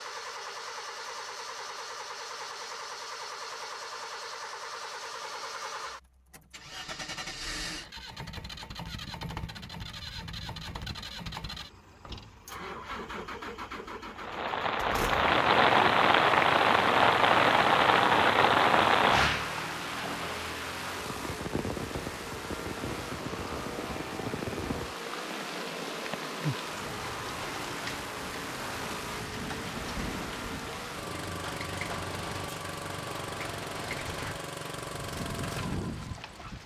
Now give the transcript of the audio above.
(no speech)